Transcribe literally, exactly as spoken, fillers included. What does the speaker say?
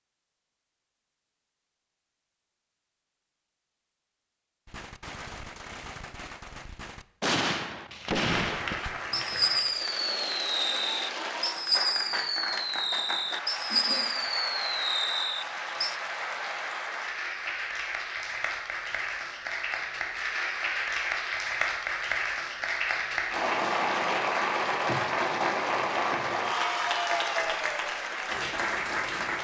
(no speech)